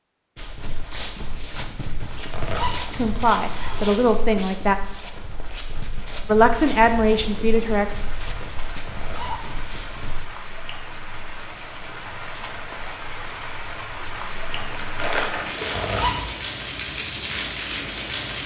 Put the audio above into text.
Comply with a little thing like that. Reluctant admiration greeted her ex.